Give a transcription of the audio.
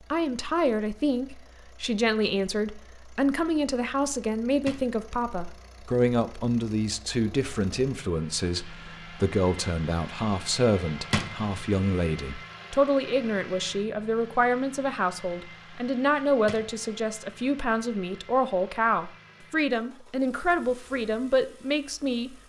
I am tired, I think, she gently answered, and coming into the house again made me think of Papa. Growing up under these two different influences, the girl turned out half servant, half young lady. Totally ignorant was she of the requirements of a household, and did not know whether to suggest a few pounds of meat or a whole cow. Freedom, an incredible freedom, but makes me